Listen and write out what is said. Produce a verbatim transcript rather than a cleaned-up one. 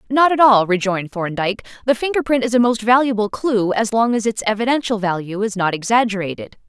Not at all, rejoined Thorndyke. The fingerprint is a most valuable clue as long as its evidential value is not exaggerated.